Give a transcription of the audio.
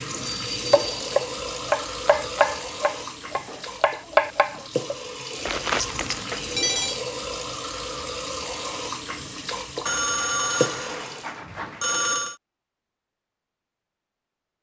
(no speech)